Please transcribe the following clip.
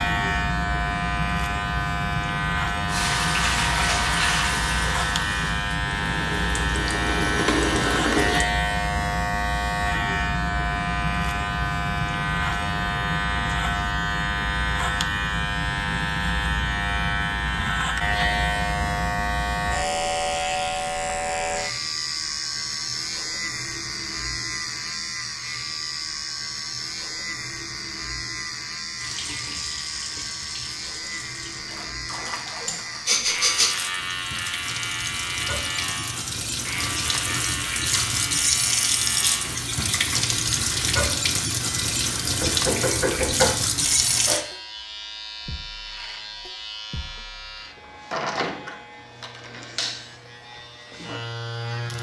(no speech)